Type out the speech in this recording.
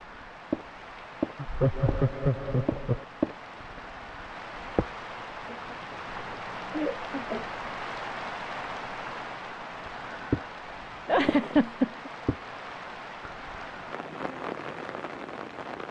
(no speech)